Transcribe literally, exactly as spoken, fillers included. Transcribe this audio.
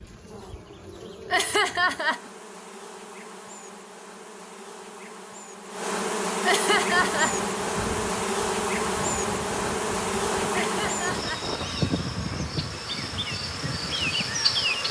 (no speech)